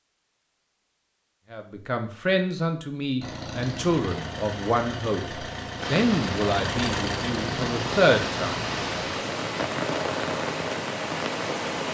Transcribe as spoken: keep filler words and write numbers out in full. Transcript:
Have become friends unto me, and children of one hope. Then will I be with you for the third time.